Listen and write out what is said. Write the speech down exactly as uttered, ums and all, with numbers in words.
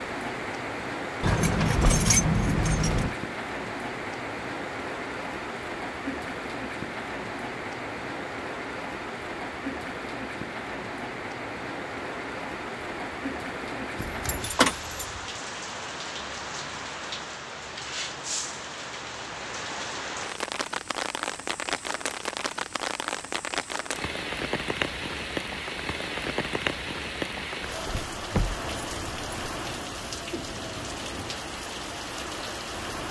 (no speech)